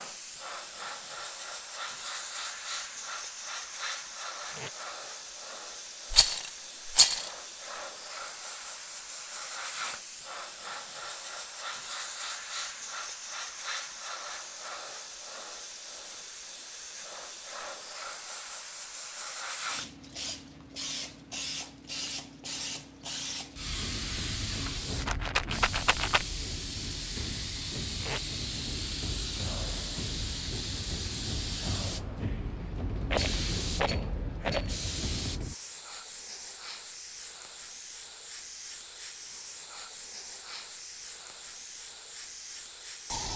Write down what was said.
(no speech)